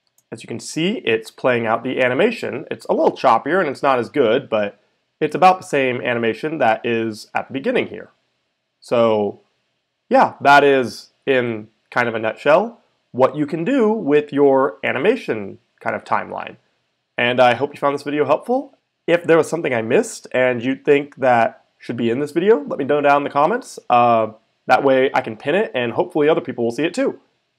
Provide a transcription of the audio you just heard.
As you can see, it's playing out the animation. It's a little choppier and it's not as good, but it's about the same animation that is at the beginning here. So yeah, that is, in kind of a nutshell, what you can do with your animation kind of timeline. And I hope you found this video helpful. If there was something I missed and you think that should be in this video, let me know down in the comments. That way I can pin it and hopefully other people will see it too.